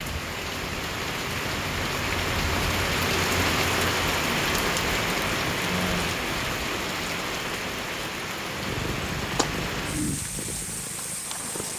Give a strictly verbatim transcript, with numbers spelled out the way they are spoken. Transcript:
(no speech)